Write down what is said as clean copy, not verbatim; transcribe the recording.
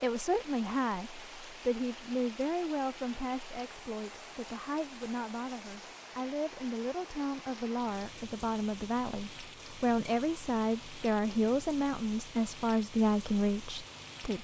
It was certainly high, but he knew very well from past exploits that the height would not bother her. I live in the little town of Villar at the bottom of the valley, where on every side there are hills and mountains as far as the eye can reach.